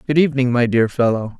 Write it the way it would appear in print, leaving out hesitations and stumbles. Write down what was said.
Good evening, my dear fellow.